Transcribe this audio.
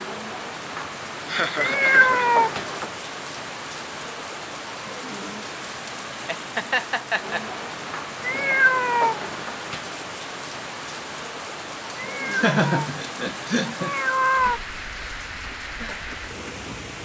(no speech)